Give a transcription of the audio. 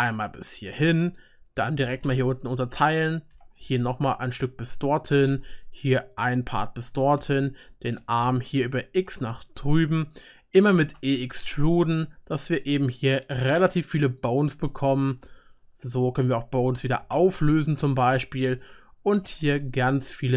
einmal bis hierhin, dann direkt mal hier unten unterteilen, hier nochmal ein Stück bis dorthin, hier ein Part bis dorthin, den Arm hier über X nach drüben, immer mit E extruden, dass wir eben hier relativ viele Bones bekommen. So können wir auch Bones wieder auflösen zum Beispiel und hier ganz viele